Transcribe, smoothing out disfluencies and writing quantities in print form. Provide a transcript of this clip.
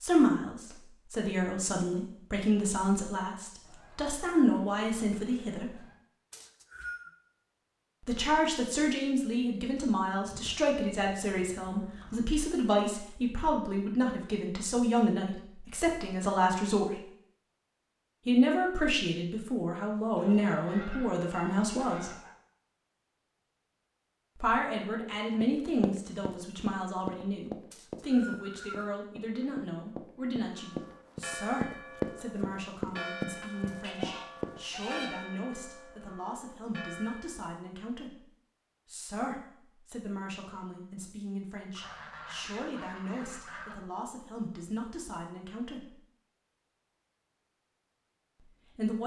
"Sir Miles," said the Earl suddenly, breaking the silence at last, "dost thou know why I sent for thee hither?" The charge that Sir James Lee had given to Miles to strike at his adversary's helm was a piece of advice he probably would not have given to so young a knight, excepting as a last resort. He had never appreciated before how low and narrow and poor the farmhouse was. Prior Edward added many things to those which Miles already knew, things of which the Earl either did not know or did not choose. "Sir," said the Marshal calmly, speaking in French, "surely thou knowest that the loss of helmet does not decide an encounter." "Sir," said the Marshal calmly and speaking in French, "surely thou knowest that the loss of helmet does not decide an encounter." And the